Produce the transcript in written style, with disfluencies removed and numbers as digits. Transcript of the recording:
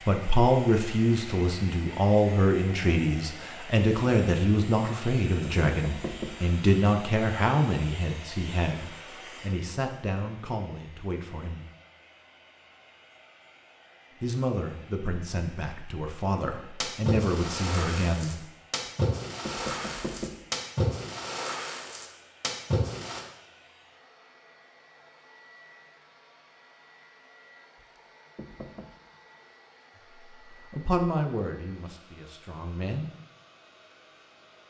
But Paul refused to listen to all her entreaties, and declared that he was not afraid of the dragon, and did not care how many heads he had, and he sat down calmly to wait for him. His mother the prince sent back to her father, and never would see her again. Upon my word, he must be a strong man.